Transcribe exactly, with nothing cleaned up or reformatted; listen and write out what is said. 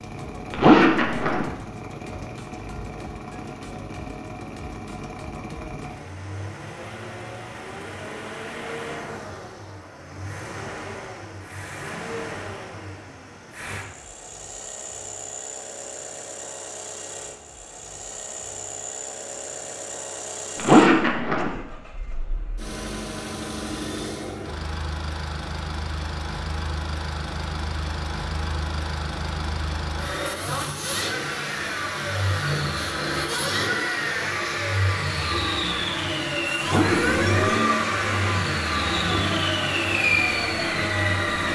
(no speech)